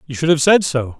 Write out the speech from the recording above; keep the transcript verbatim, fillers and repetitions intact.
You should have said so.